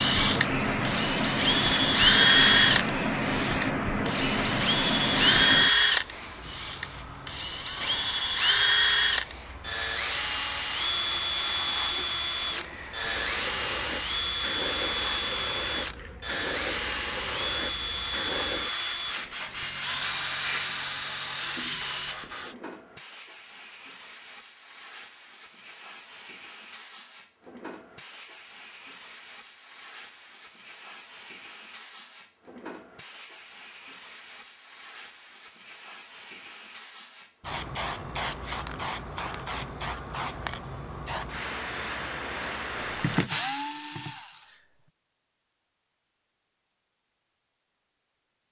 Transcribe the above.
(no speech)